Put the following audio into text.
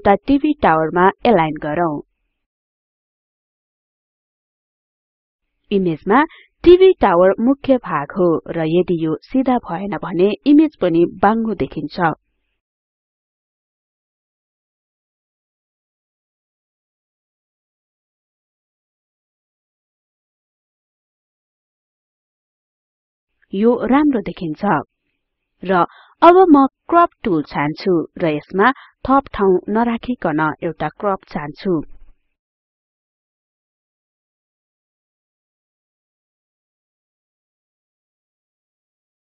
एउटा TV टावरमा align गरौँ इमेजमा TV tower मुख्य भाग हो र यदि यो सिधा भएन भने इमेज पनि बाङ्गो देखिन्छ यो राम्रो देखिन्छ र अब म क्रप टुल छान्छु र यसमा थप ठाउँ नराखिकन एउटा क्रप छान्छु